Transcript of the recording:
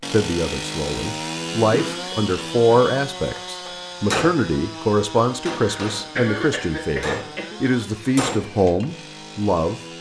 said the other slowly. Life under 4 aspects. Maternity corresponds to Christmas and the Christian fable. It is the feast of home, love,